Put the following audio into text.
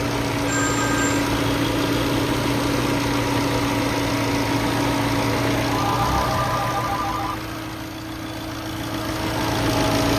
(no speech)